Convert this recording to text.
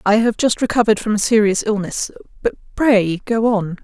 I have just recovered from a serious illness, but pray go on.